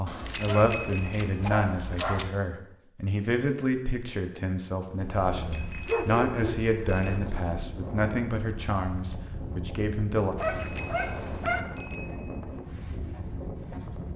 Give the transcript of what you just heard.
I loved and hated none as I did her, and he vividly pictured to himself Natasha, not as he had done in the past, with nothing but her charms, which gave him delight.